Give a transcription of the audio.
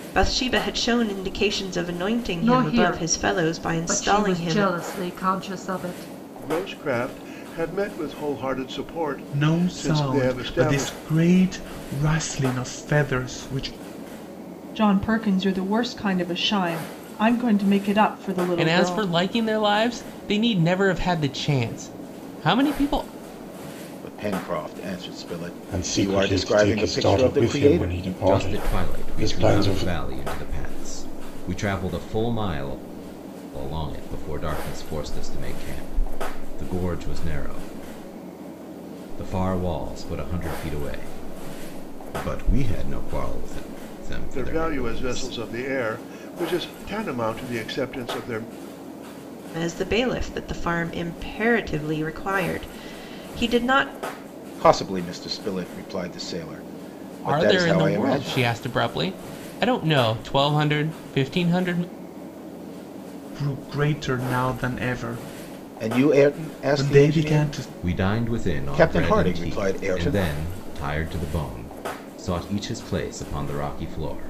Bathsheba had shown indications of anointing him above his fellows by installing him. But she was jealously conscious of it. Rosecraft had met with wholehearted support. No sound but this great rustling of feathers which... John Perkins, you're the worst kind of a shime. I'm going to make it up for the little girl. And as for liking their lives, they need never have had the chance. How many people... But Pencroft, answered Spilett, and you are describing a picture of the Creator. When he departed. Just at twilight, we came out of the valley into the paths. We traveled a full mile along it before darkness forced us to make camp. The gorge was narrow. The far walls but 100 feet away. But we had no quarrel with them. Their value as vessels of the air, which is tantamount to the acceptance of their... as the bailiff that the farm imperatively required. He did not... Possibly, Mr. Spilett, replied the sailor. But are there in the world? She asked abruptly. I don't know. 1,200, 1,500... grew greater now than ever. And you, Ayrton, asked the engineer? Began to... We dined within on Captain Harding, replied Ayrton. And then, tired to the bone, sought each his place upon the rocky floor.